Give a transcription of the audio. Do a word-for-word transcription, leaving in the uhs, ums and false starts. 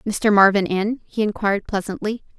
Mister Marvin in? He inquired pleasantly.